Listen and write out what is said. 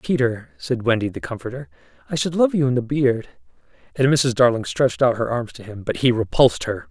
"Peter," said Wendy the comforter, "I should love you in the beard." And Mrs. Darling stretched out her arms to him, but he repulsed her.